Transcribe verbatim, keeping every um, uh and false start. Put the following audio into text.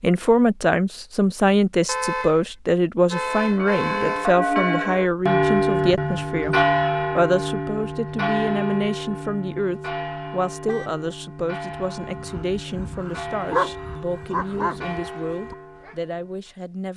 In former times, some scientists supposed that it was a fine rain that fell from the higher regions of the atmosphere. Others supposed it to be an emanation from the earth, while still others supposed it was an exudation from the stars, bulky wheels in this world that I wish had never